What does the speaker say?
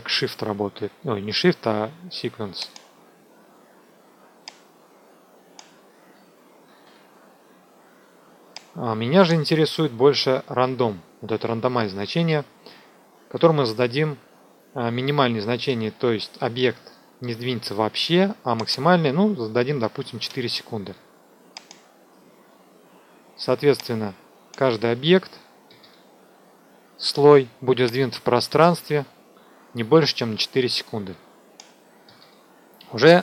Shift работает. Ой, не Shift, а Sequence. Меня же интересует больше рандом. Вот это рандомайз значение, которому мы зададим минимальные значения, то есть объект не сдвинется вообще, а максимальные, ну, зададим, допустим, 4 секунды. Соответственно, каждый объект, слой будет сдвинут в пространстве не больше, чем на 4 секунды. Уже